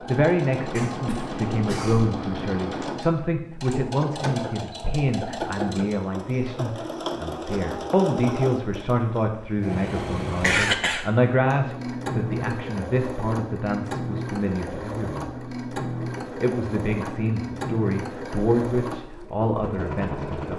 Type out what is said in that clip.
The very next instant there came a groan from Shirley, something which at once indicated pain and realisation and fear. All the details were shouted out through the megaphone, however, and I grasped that the action of this part of the dance was familiar to everyone. It was the big scene of the story towards which all other events had built.